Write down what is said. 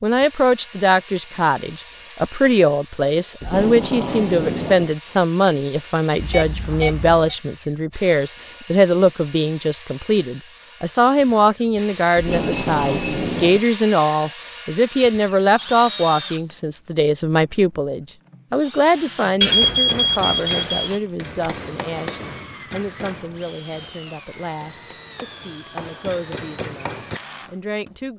When I approached the doctor's cottage, a pretty old place, on which he seemed to have expended some money, if I might judge from the embellishments and repairs that had the look of being just completed, I saw him walking in the garden at the side, gaiters and all, as if he had never left off walking since the days of my pupilage. I was glad to find that Mr. Micawber had got rid of his dust and ashes, and that something really had turned up at last, a seat on the close of these remarks, and drank 2